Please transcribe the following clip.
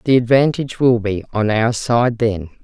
The advantage will be on our side then.